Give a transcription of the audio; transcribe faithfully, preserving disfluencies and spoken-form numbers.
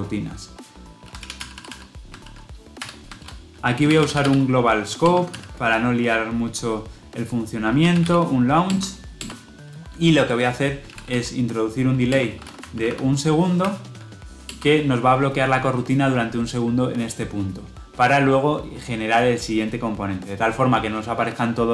rutinas. Aquí voy a usar un Global Scope para no liar mucho el funcionamiento, un Launch, y lo que voy a hacer es introducir un delay de un segundo que nos va a bloquear la corrutina durante un segundo en este punto, para luego generar el siguiente componente, de tal forma que nos aparezcan todos